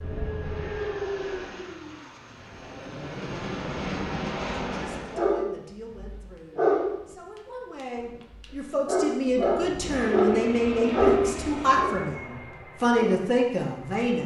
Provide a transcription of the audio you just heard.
The deal went through. So in one way, your folks did me a good turn when they made Apex too hot for me. Funny to think of, ain't it?